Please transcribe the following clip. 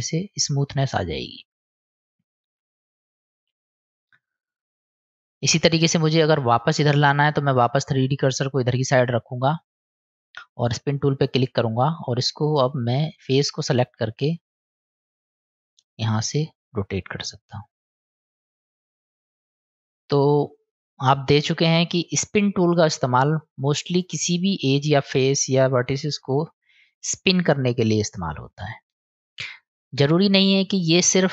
से स्मूथनेस आ जाएगी। इसी तरीके से मुझे अगर वापस इधर लाना है तो मैं वापस 3D कर्सर को इधर की साइड रखूंगा और स्पिन टूल पे क्लिक करूंगा और इसको अब मैं फेस को सेलेक्ट करके यहाँ से रोटेट कर सकता हूँ। तो आप देख चुके हैं कि स्पिन टूल का इस्तेमाल मोस्टली किसी भी एज या फेस या वर्टिसेस को स्पिन करने के लिए इस्तेमाल होता है। जरूरी नहीं है कि ये सिर्फ